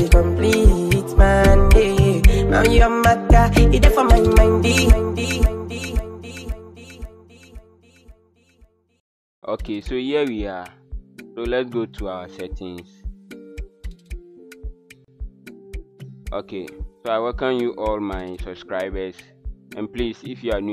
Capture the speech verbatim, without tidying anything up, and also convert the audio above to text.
complete, man, yeah. Now you're my guy, you're there for my mind, okay, so here we are. So let's go to our settings. Okay, so I welcome you all my subscribers, and please, if you are new